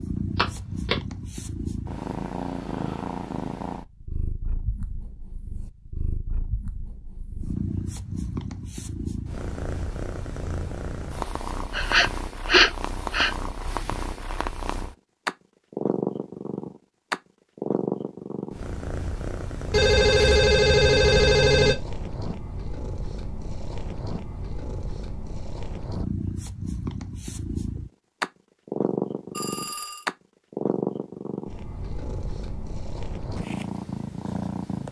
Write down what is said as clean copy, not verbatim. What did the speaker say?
(no speech)